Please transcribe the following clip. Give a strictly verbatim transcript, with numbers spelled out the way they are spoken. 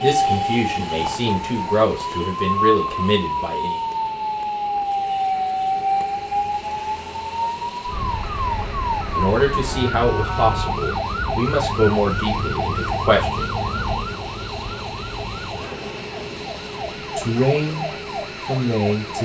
This confusion may seem too gross to have been really committed by any. In order to see how it was possible, we must go more deeply into the question. To reign from May to